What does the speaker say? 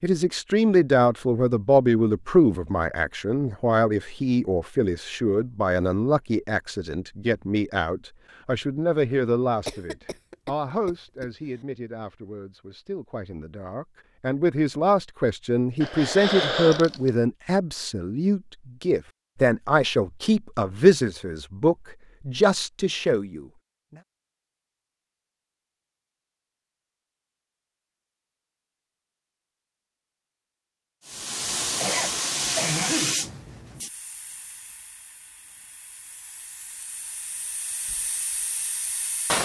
It is extremely doubtful whether Bobby will approve of my action, while if he or Phyllis should, by an unlucky accident, get me out, I should never hear the last of it. Our host, as he admitted afterwards, was still quite in the dark, and with his last question he presented Herbert with an absolute gift. "Then I shall keep a visitor's book just to show you."